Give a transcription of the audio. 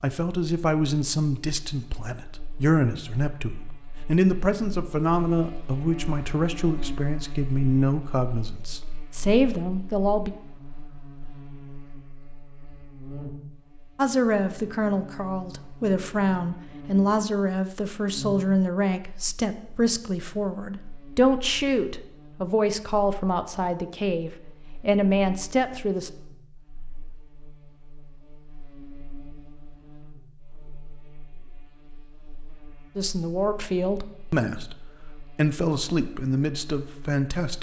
I felt as if I was in some distant planet, Uranus or Neptune, and in the presence of phenomena of which my terrestrial experience gave me no cognizance. Save them, they'll all be... Lazarev, the colonel called, with a frown, and Lazarev, the first soldier in the rank, stepped briskly forward. "Don't shoot!" a voice called from outside the cave, and a man stepped through the... in the warp field, masked, and fell asleep in the midst of fantastic